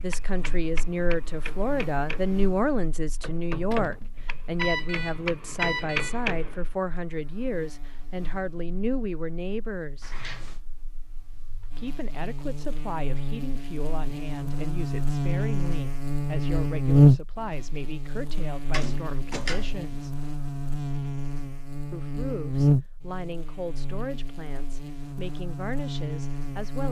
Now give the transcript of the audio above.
This country is nearer to Florida than New Orleans is to New York, and yet we have lived side by side for 400 years and hardly knew we were neighbors. Keep an adequate supply of heating fuel on hand and use it sparingly, as your regular supplies may be curtailed by storm conditions. Roofs, lining cold storage plants, making varnishes, as well